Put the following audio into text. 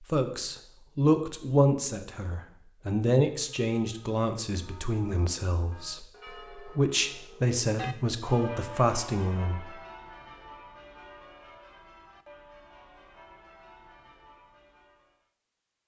Folks looked once at her, and then exchanged glances between themselves, which, they said, was called the fasting room.